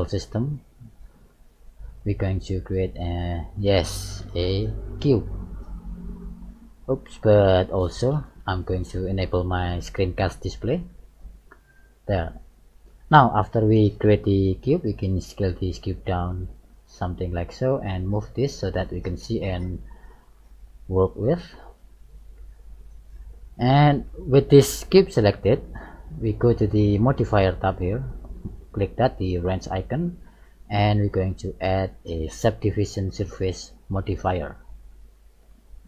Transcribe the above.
system. We're going to create a cube. Oops, but also I'm going to enable my screencast display there. Now after we create the cube, we can scale this cube down something like so and move this so that we can see and work with. And with this cube selected, we go to the modifier tab here, click that, the range icon, and we're going to add a subdivision surface modifier.